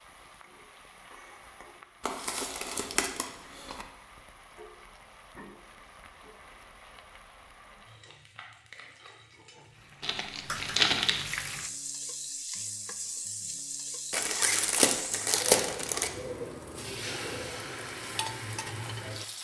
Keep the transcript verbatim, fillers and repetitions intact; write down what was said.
(no speech)